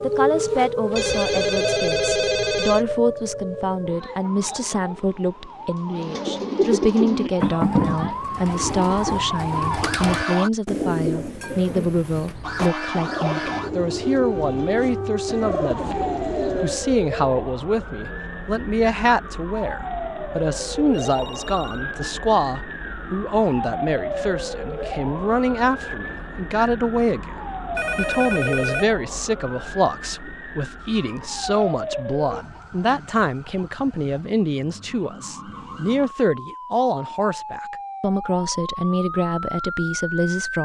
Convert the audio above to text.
The color sped oversaw Edward's face. Dorriforth was confounded, and Mr. Sandford looked enraged. It was beginning to get dark now, and the stars were shining, and the flames of the fire made the river look like ink. There was here one Mary Thurston of Medfield, who, seeing how it was with me, lent me a hat to wear. But as soon as I was gone, the squaw, who owned that Mary Thurston, came running after me, and got it away again. He told me he was very sick of a flux, with eating so much blood. In that time came a company of Indians to us, near 30, all on horseback. Swam across it and made a grab at a piece of Liz's frock.